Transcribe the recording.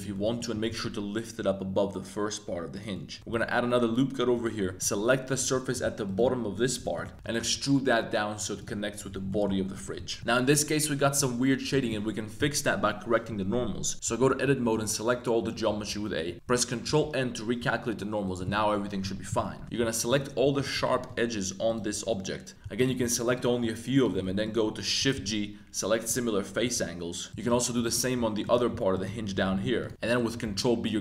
if you want to, and make sure to lift it up above the first part of the hinge. We're going to add another loop cut over here, select the surface at the bottom of this part, and extrude that down so it connects with the body of the fridge. Now in this case we got some weird shading, and we can fix that by correcting the normals. So go to edit mode and select all the geometry with A. Press Ctrl N to recalculate the normals, and now everything should be fine. You're going to select all the sharp edges on this object. Again, you can select only a few of them and then go to Shift G, select similar face angles. You can also do the same on the other part of the hinge down here. And then with Ctrl B,